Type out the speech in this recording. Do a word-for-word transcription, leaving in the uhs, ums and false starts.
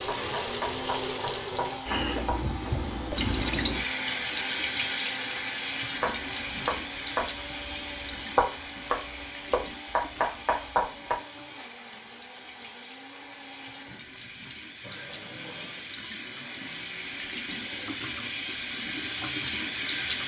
(no speech)